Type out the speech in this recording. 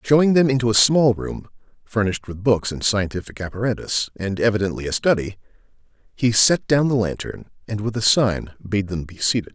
showing them into a small room, furnished with books and scientific apparatus, and evidently a study. He set down the lantern, and with a sign bade them be seated.